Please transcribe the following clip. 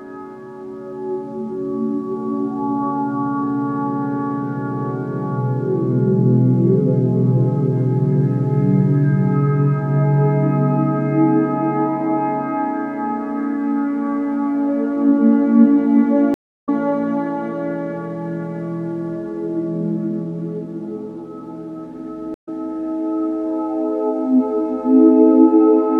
(no speech)